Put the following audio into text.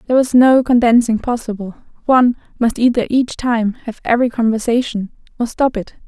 There was no condensing possible. One must either each time have every conversation or stop it.